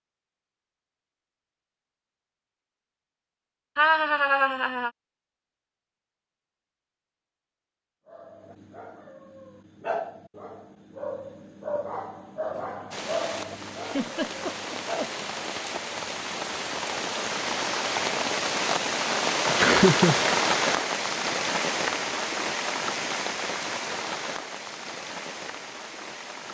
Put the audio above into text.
(no speech)